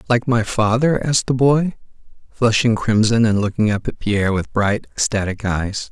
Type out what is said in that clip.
"Like my father?" asked the boy, flushing crimson and looking up at Pierre with bright, ecstatic eyes.